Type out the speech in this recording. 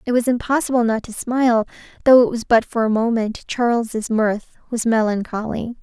It was impossible not to smile, though it was but for a moment. Charles's mirth was melancholy.